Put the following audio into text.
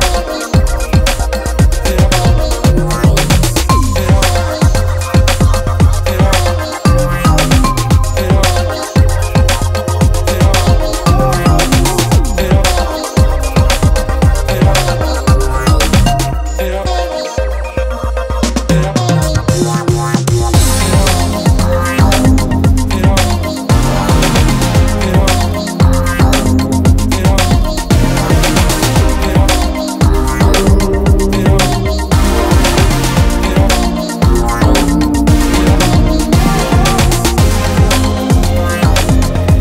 (no speech)